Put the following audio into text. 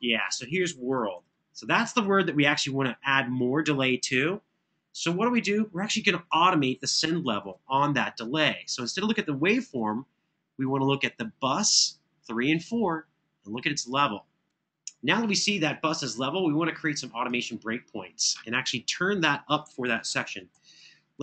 Yeah, so here's world. So that's the word that we actually want to add more delay to. So what do? We're actually going to automate the send level on that delay. So instead of look at the waveform, we want to look at the bus 3 and 4 and look at its level. Now that we see that bus is level, we want to create some automation breakpoints and actually turn that up for that section.